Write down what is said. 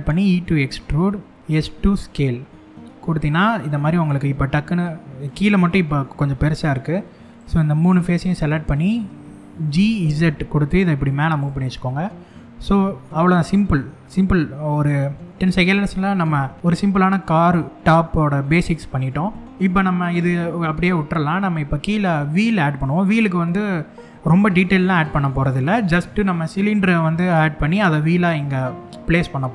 பண்ணி E to extrude S to scale கொடுத்தீங்கன்னா இந்த மாதிரி உங்களுக்கு இப்போ டக்குன்னு கீழே மட்டும் இப்போ கொஞ்சம் பெருசாக இருக்குது. ஸோ இந்த 3 ஃபேஸையும் செலக்ட் பண்ணி GZ கொடுத்து இதை இப்படி மேலே மூவ் பண்ணி வச்சுக்கோங்க. ஸோ அவ்வளோதான், சிம்பிள். ஒரு 10 செகண்ட்ஸில் நம்ம ஒரு சிம்பிளான கார் டாப்போட பேசிக்ஸ் பண்ணிட்டோம். இப்போ நம்ம இது அப்படியே விட்டுறலாம். நம்ம இப்போ கீழே வீல் ஆட் பண்ணுவோம். வீலுக்கு வந்து ரொம்ப டீட்டெயிலாம் ஆட் பண்ண போகிறதில்ல, ஜஸ்ட்டு நம்ம சிலிண்டரை வந்து ஆட் பண்ணி அதை வீலாக இங்கே ப்ளேஸ் பண்ண